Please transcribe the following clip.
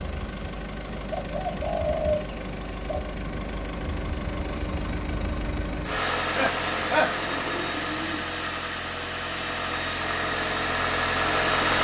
(no speech)